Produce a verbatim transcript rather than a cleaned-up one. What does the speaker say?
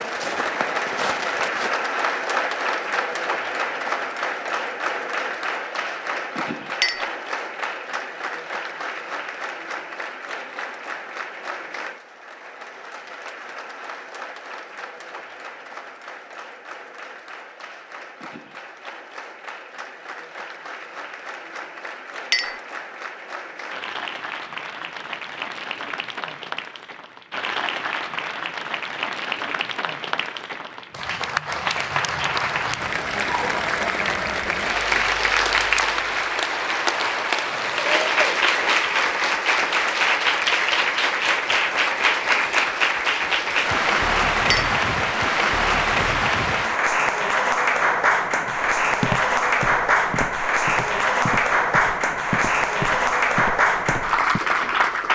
(no speech)